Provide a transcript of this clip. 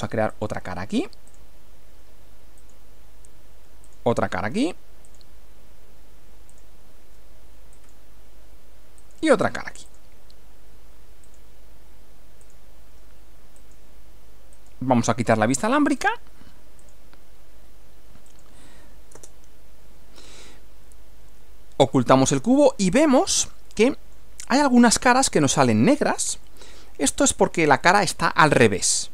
a crear otra cara aquí. Otra cara aquí. Y otra cara aquí. Vamos a quitar la vista alámbrica. Ocultamos el cubo y vemos que hay algunas caras que nos salen negras. Esto es porque la cara está al revés.